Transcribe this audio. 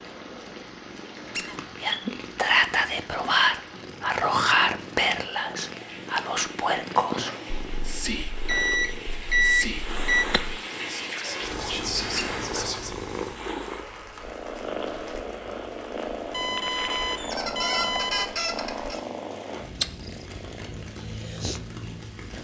Trata de probar arrojar perlas a los puercos. Sí.